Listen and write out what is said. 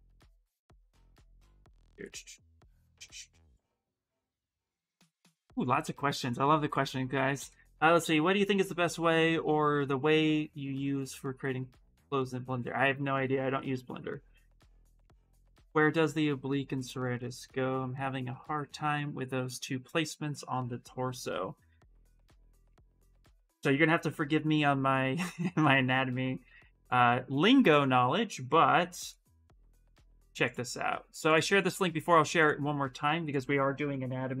Ooh, lots of questions. I love the questioning, guys. Let's see. What do you think is the best way or the way you use for creating clothes in Blender? I have no idea. I don't use Blender. Where does the oblique and serratus go? I'm having a hard time with those two placements on the torso. So you're going to have to forgive me on my, my anatomy lingo knowledge, but check this out. So I shared this link before. I'll share it one more time because we are doing anatomy